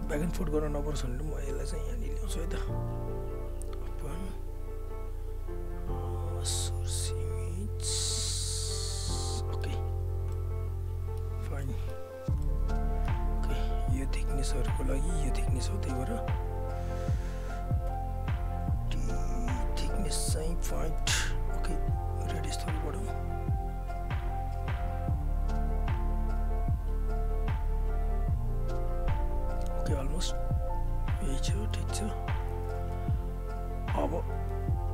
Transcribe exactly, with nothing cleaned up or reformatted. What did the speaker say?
back and forth गर्न नपर्छ भने म यसलाई चाहिँ यहाँ ल्याउँछु है त open source image okay fine okay यो थिकनेसहरुको लागि यो थिकनेस हो त्यही भएर थिकनेस चाहिँ फाइभ ओके रेडियस थोरै बढाउँ ओके अलमोस्ट यही छ ठीक छ अब